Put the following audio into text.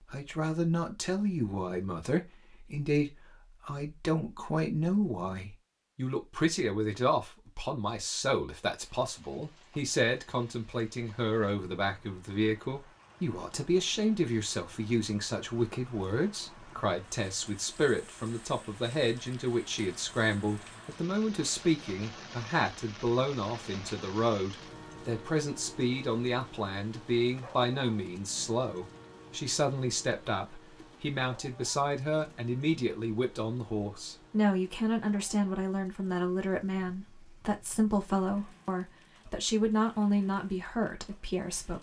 I'd rather not tell you why, Mother. Indeed, I don't quite know why. You look prettier with it off, upon my soul, if that's possible, he said, contemplating her over the back of the vehicle. You ought to be ashamed of yourself for using such wicked words, cried Tess with spirit from the top of the hedge into which she had scrambled. At the moment of speaking, her hat had blown off into the road, their present speed on the upland being by no means slow. She suddenly stepped up. He mounted beside her and immediately whipped on the horse. No, you cannot understand what I learned from that illiterate man, that simple fellow, or that she would not only not be hurt if Pierre spoke